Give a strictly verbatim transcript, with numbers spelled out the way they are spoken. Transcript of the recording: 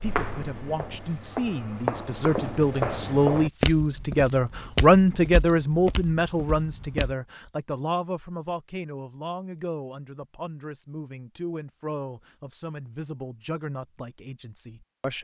People could have watched and seen these deserted buildings slowly fuse together, run together as molten metal runs together, like the lava from a volcano of long ago under the ponderous moving to and fro of some invisible juggernaut-like agency.